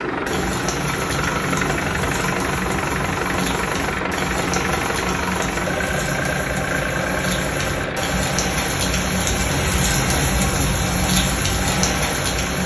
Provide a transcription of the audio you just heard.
(no speech)